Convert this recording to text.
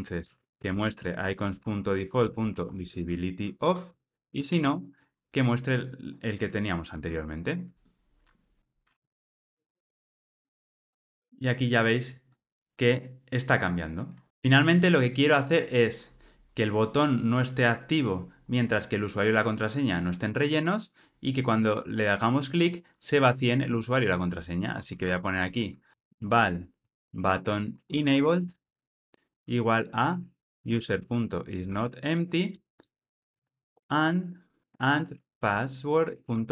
Entonces, que muestre icons.default.visibilityOff y si no, que muestre el que teníamos anteriormente. Y aquí ya veis que está cambiando. Finalmente lo que quiero hacer es que el botón no esté activo mientras que el usuario y la contraseña no estén rellenos y que cuando le hagamos clic se vacíen el usuario y la contraseña. Así que voy a poner aquí val button enabled igual a user.isNotEmpty and password.empty.